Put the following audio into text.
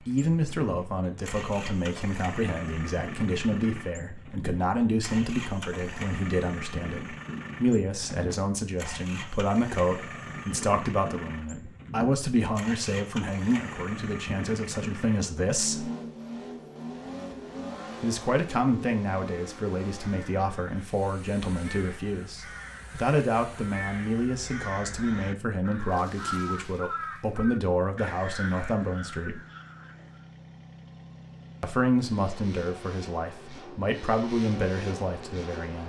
Even Mr. Lowe found it difficult to make him comprehend the exact condition of the affair, and could not induce him to be comforted when he did understand it. Milius, at his own suggestion, put on the coat, and stalked about the room in it. I was to be hung or saved from hanging according to the chances of such a thing as this? It is quite a common thing nowadays for ladies to make the offer and for gentlemen to refuse. Without a doubt, the man Milius had caused to be made for him in Prague a key which would open the door of the house in Northumberland Street. Sufferings must endure for his life, might probably embitter his life to the very end.